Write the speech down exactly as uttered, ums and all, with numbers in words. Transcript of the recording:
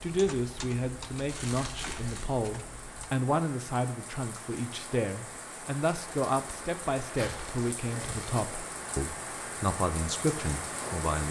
To do this, we had to make a notch in the pole and one in the side of the trunk for each stair, and thus go up step by step till we came to the top. Now for the inscription, whereby